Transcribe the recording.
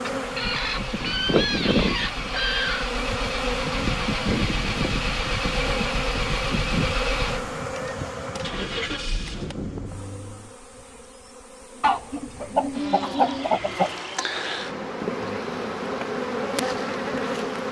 (no speech)